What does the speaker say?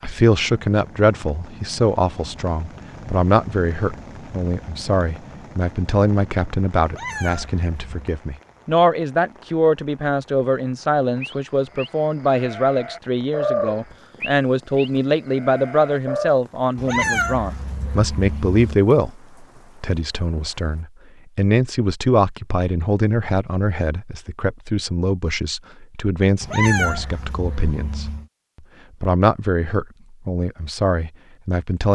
I feel shooken up dreadful. He's so awful strong. But I'm not very hurt. Only I'm sorry. And I've been telling my captain about it and asking him to forgive me. Nor is that cure to be passed over in silence, which was performed by his relics 3 years ago, and was told me lately by the brother himself on whom it was wrought. Must make believe they will. Teddy's tone was stern, and Nancy was too occupied in holding her hat on her head as they crept through some low bushes to advance any more skeptical opinions. But I'm not very hurt. Only I'm sorry, and I've been telling